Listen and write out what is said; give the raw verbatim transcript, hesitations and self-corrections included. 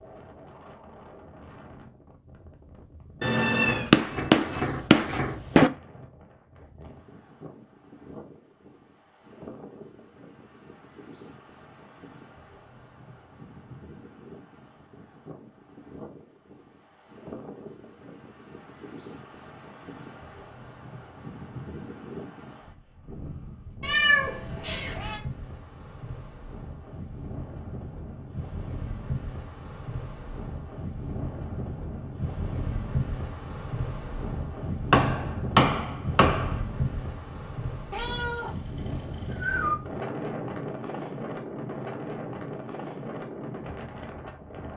(no speech)